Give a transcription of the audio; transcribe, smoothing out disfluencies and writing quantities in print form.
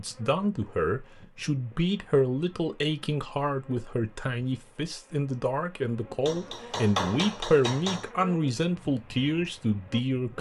what's done to her should beat her little aching heart with her tiny fist in the dark and the cold, and weep her meek unresentful tears to dear